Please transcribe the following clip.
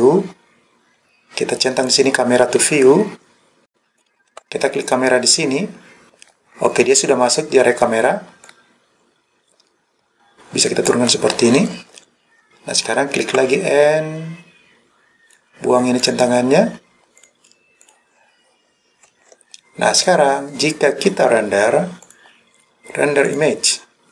Kita centang di sini kamera to view. Kita klik kamera di sini. Oke, dia sudah masuk di area kamera. Bisa kita turunkan seperti ini. Nah, sekarang klik lagi and buang ini centangannya. Nah, sekarang jika kita render image,